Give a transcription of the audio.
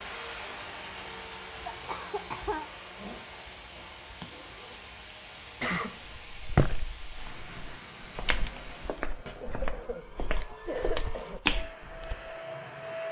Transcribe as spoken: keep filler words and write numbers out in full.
(no speech)